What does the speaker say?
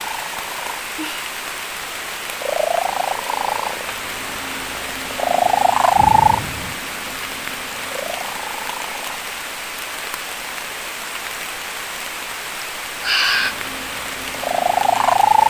(no speech)